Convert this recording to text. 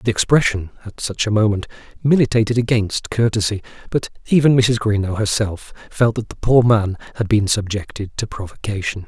The expression, at such a moment, militated against courtesy, but even Mrs. Greenow herself felt that the poor man had been subjected to provocation.